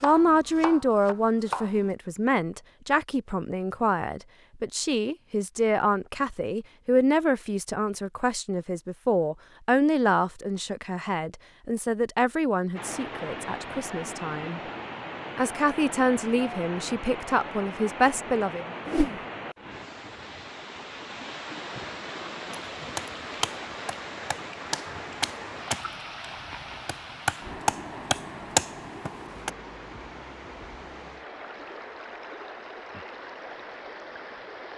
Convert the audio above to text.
While Marjorie and Dora wondered for whom it was meant, Jackie promptly inquired, but she, his dear Aunt Cathy, who had never refused to answer a question of his before, only laughed and shook her head, and said that everyone had secrets at Christmas time. As Cathy turned to leave him, she picked up one of his best beloved.